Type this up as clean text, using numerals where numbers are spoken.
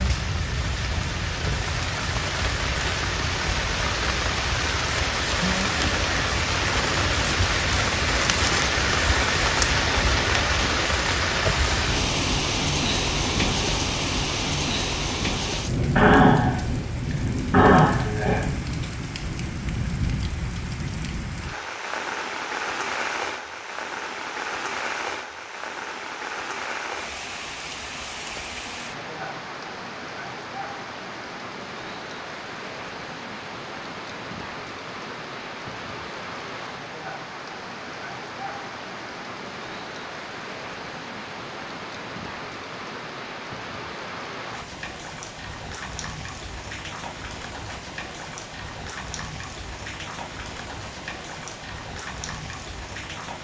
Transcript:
(no speech)